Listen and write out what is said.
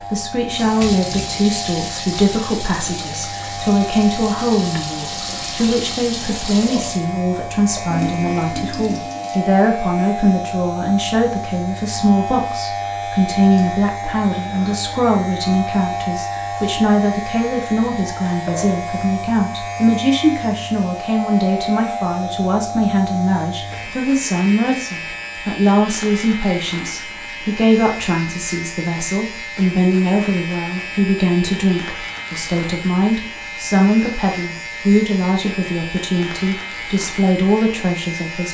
The Screech-Owl led the two storks through difficult passages till they came to a hole in the wall, through which they could plainly see all that transpired in the lighted hall. He thereupon opened the drawer and showed the Caliph a small box containing a black powder and a scroll written in characters which neither the Caliph nor his Grand Vizier could make out. The magician Kaschnur came one day to my father to ask my hand in marriage for his son Mirza. At last, losing patience, he gave up trying to seize the vessel, and bending over the well, he began to drink. For state of mind, summoned the peddler, who, delighted with the opportunity, displayed all the treasures of his